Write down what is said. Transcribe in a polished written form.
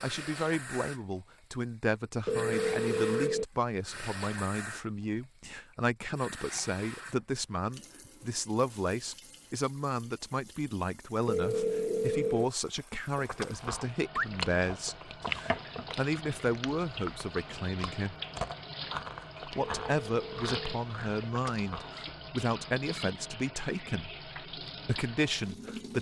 I should be very blamable to endeavour to hide any of the least bias upon my mind from you, and I cannot but say that this man, this Lovelace, is a man that might be liked well enough if he bore such a character as Mr. Hickman bears, and even if there were hopes of reclaiming him, whatever was upon her mind, without any offence to be taken, a condition that